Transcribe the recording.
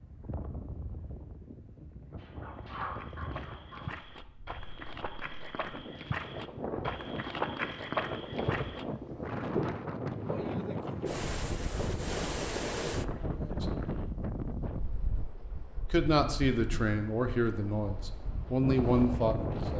Could not see the train or hear the noise. Only one thought was